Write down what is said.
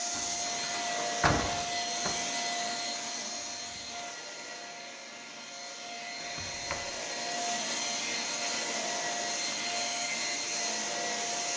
(no speech)